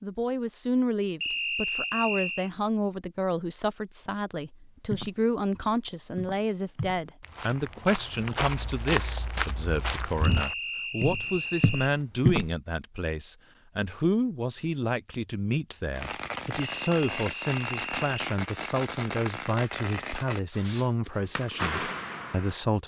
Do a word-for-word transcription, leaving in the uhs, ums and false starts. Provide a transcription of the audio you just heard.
The boy was soon relieved, but for hours they hung over the girl, who suffered sadly, till she grew unconscious and lay as if dead. "And the question comes to this," observed the coroner. "What was this man doing at that place, and who was he likely to meet there?" "It is so, for cymbals clash and the Sultan goes by to his palace in long procession. The Sultan